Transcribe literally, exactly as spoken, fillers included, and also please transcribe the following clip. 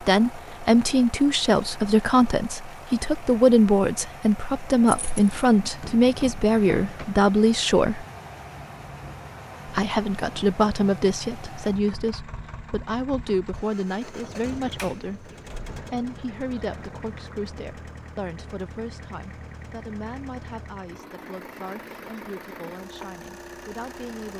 Then, emptying two shelves of their contents, he took the wooden boards and propped them up in front to make his barrier doubly sure. "I haven't got to the bottom of this yet," said Eustace, "but I will do before the night is very much older." And he hurried up the corkscrew stair, learned for the first time that a man might have eyes that looked dark and beautiful and shining, without being able